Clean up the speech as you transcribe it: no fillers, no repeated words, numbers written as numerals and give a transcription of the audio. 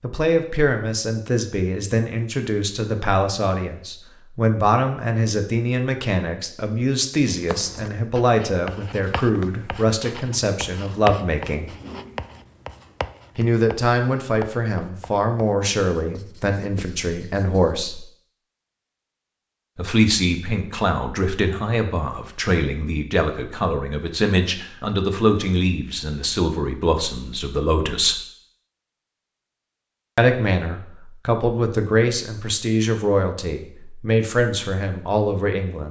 The play of Pyramus and Thisbe is then introduced to the palace audience, when Bottom and his Athenian mechanics amuse Theseus and Hippolyta with their crude, rustic conception of love-making. He knew that time would fight for him far more surely than infantry and horse. A fleecy pink cloud drifted high above, trailing the delicate coloring of its image under the floating leaves and the silvery blossoms of the lotus. Dramatic manner, coupled with the grace and prestige of royalty, made friends for him all over England.